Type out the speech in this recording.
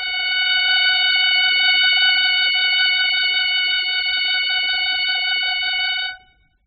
(no speech)